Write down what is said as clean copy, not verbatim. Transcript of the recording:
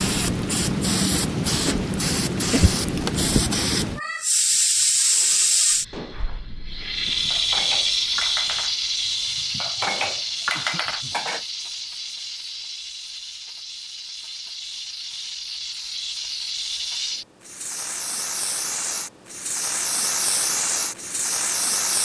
(no speech)